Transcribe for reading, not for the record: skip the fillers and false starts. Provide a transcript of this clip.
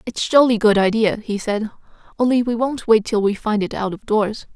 "It's jolly good idea," he said. "Only we won't wait till we find it out of doors.